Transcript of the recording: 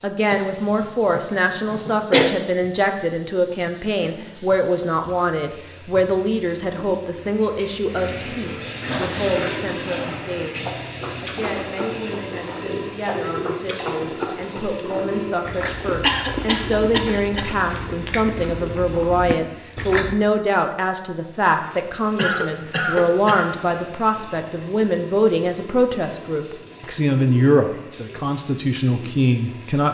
Again, with more force, national suffrage had been injected into a campaign where it was not wanted, where the leaders had hoped the single issue of peace would hold the center of the stage. Again, many women had stood together on this issue and put woman suffrage first, and so the hearing passed in something of a verbal riot, but with no doubt as to the fact that congressmen were alarmed by the prospect of women voting as a protest group. In Europe, the constitutional king cannot